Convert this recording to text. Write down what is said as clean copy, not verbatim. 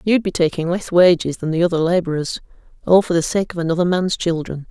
You'd be taking less wages than the other labourers, all for the sake of another man's children.